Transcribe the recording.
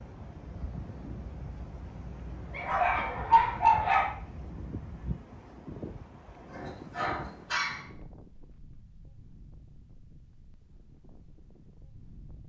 (no speech)